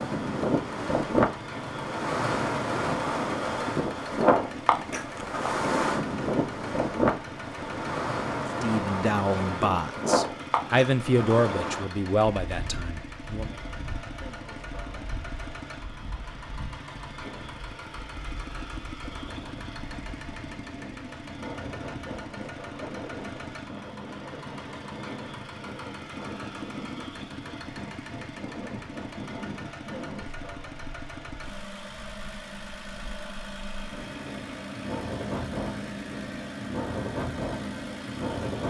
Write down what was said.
Dowling bots. Ivan Fyodorovich will be well by that time.